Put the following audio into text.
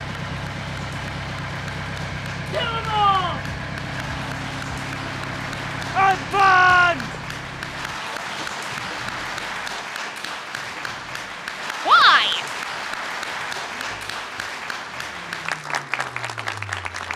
Advance! Why?